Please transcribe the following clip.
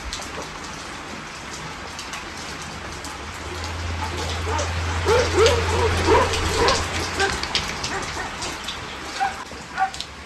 (no speech)